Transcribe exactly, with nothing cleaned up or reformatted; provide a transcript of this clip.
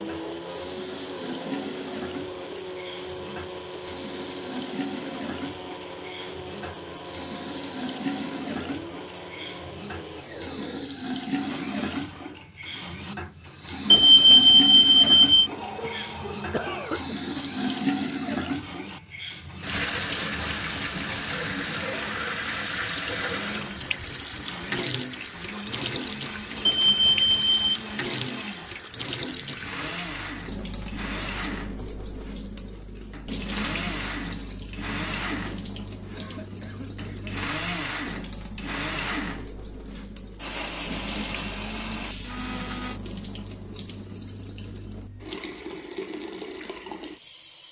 (no speech)